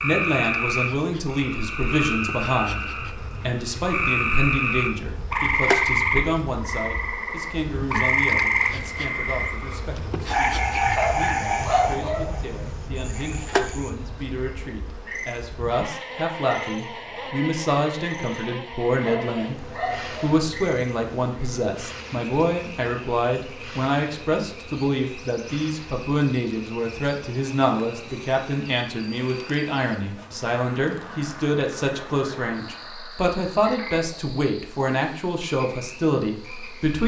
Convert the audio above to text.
Ned Land was unwilling to leave his provisions behind, and despite the impending danger, he clutched his pig on one side, his kangaroos on the other, and scampered off with respectable speed. Meanwhile, crazed with terror, the unhinged baboons beat a retreat, as for us, half laughing, we massaged and comforted poor Ned Land, who was swearing like one possessed. "My boy," I replied, "when I expressed the belief that these Papuan natives were a threat to his Nautilus, the captain answered me with great irony. Cylinder, he stood at such close range. But I thought it best to wait for an actual show of hostility between